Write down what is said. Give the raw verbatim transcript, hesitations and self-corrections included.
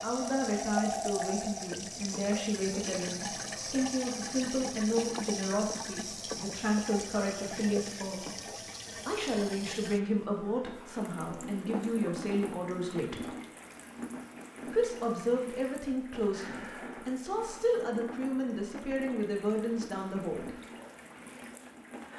Alda retired to a waiting room, and there she waited alone, thinking of the simple and noble generosity, the tranquil courage of Phileas Fogg. I shall arrange to bring him aboard somehow and give you your sailing orders later. Chris observed everything closely and saw still other crewmen disappearing with their burdens down the hold.